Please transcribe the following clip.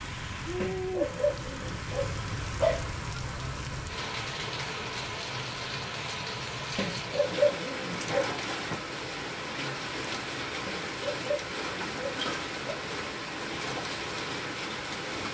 (no speech)